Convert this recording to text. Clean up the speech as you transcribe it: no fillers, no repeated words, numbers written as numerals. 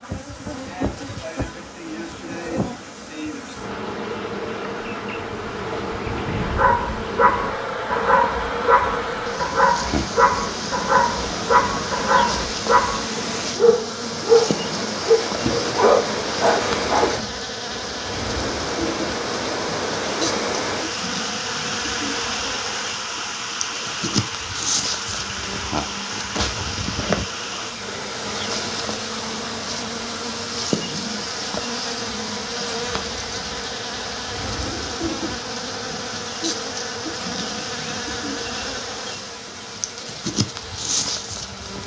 (no speech)